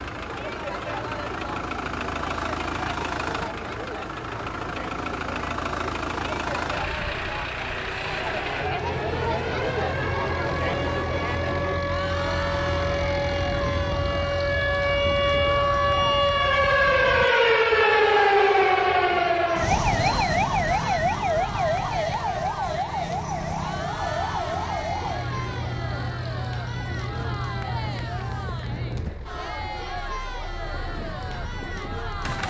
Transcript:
(no speech)